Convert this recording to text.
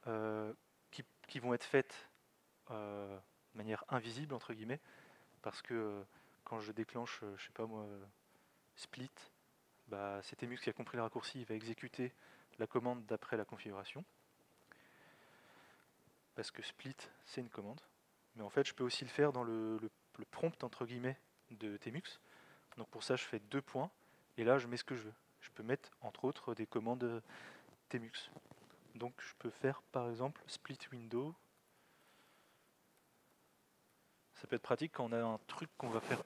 qui vont être faites de manière invisible, entre guillemets, parce que quand je déclenche, je sais pas moi, split, bah, CTMux qui a compris le raccourci, il va exécuter la commande d'après la configuration. Parce que split, c'est une commande. Mais en fait, je peux aussi le faire dans le prompt, entre guillemets, de Tmux. Donc pour ça, je fais 2 points, et là, je mets ce que je veux. Je peux mettre, entre autres, des commandes Tmux. Donc je peux faire, par exemple, split window. Ça peut être pratique quand on a un truc qu'on va faire